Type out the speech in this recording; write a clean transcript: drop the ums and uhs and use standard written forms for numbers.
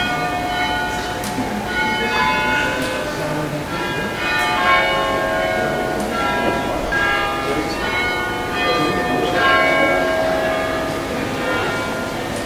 (no speech)